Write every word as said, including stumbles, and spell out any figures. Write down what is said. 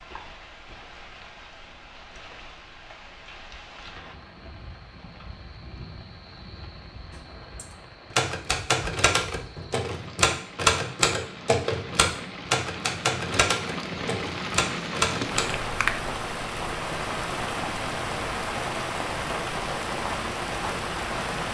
(no speech)